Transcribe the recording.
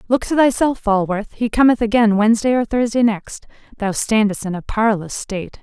Look to thyself, Falworth, he cometh again Wednesday or Thursday next. Thou standest in a parlous state.